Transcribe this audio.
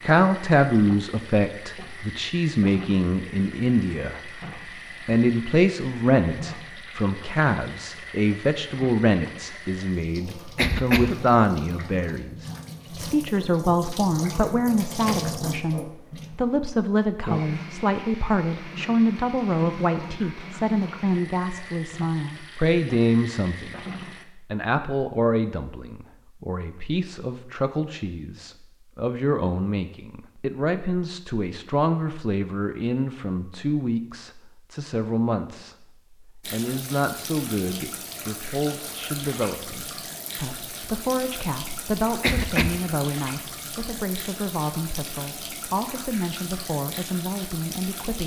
How taboos affect the cheese-making in India. And in place of rennet from calves, a vegetable rennet is made from withania berries. Features are well formed, but wearing a sad expression. The lips of livid color, slightly parted, showing a double row of white teeth set in a grim, ghastly smile. Pray dame something. An apple or a dumpling, or a piece of truckle cheese of your own making. It ripens to a stronger flavor in from 2 weeks to several months, and is not so good if holes should develop. The forage cap, the belt sustaining a bowie knife with a brace of revolving pistols, all has been mentioned before as enveloping and equipping